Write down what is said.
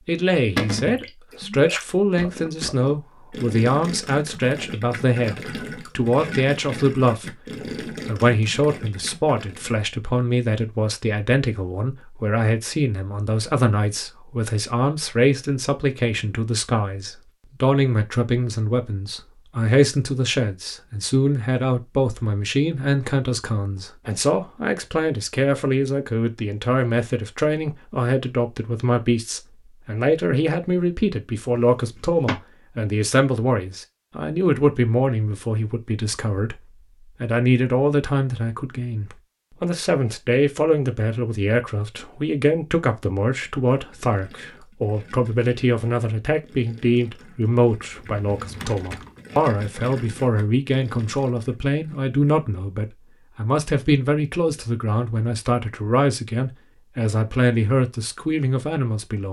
It lay, he said, stretched full length in the snow, with the arms outstretched above the head, toward the edge of the bluff, and when he showed me the spot it flashed upon me that it was the identical one where I had seen him on those other nights, with his arms raised in supplication to the skies. Donning my trappings and weapons, I hastened to the sheds, and soon had out both my machine and Cantor's cons. And so I explained as carefully as I could the entire method of training I had adopted with my beasts, and later he had me repeat it before Lorcas Ptoma and the assembled warriors. I knew it would be morning before he would be discovered, and I needed all the time that I could gain. On the 7th day following the battle with the aircraft, we again took up the march toward Thark, or probability of another attack being deemed remote by Lorcas Ptoma. How far I fell before I regained control of the plane, I do not know, but I must have been very close to the ground when I started to rise again, as I plainly heard the squealing of animals below.